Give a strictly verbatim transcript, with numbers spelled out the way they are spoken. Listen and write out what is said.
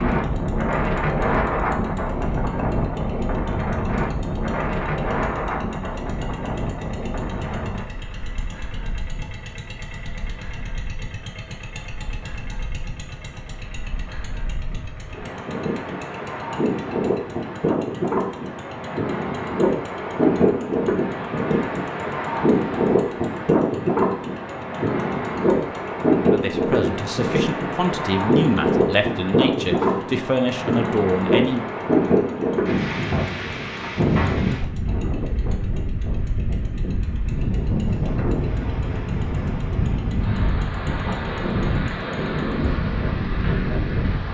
At this present, a sufficient quantity of new matter left in nature to furnish and adorn any